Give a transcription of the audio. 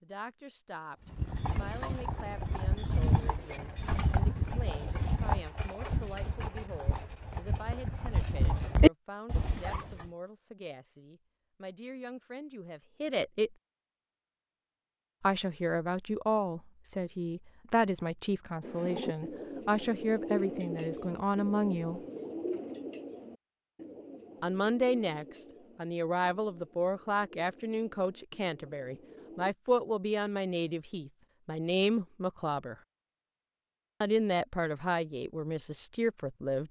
The doctor stopped, smilingly clapped me on the shoulder again, and exclaimed with triumph most delightful to behold, as if I had penetrated the profoundest depths of mortal sagacity, "My dear young friend, you have hit it. I shall hear about you all," said he. "That is my chief consolation. I shall hear of everything that is going on among you." On Monday next, on the arrival of the 4 o'clock afternoon coach at Canterbury, my foot will be on my native heath, my name Micawber. Not in that part of Highgate where Mrs. Steerforth lived,